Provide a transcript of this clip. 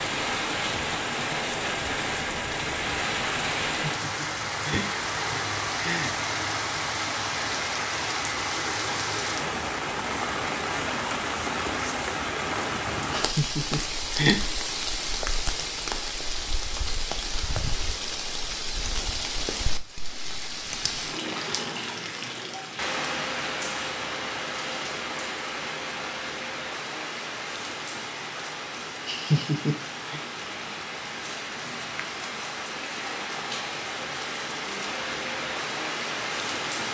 (no speech)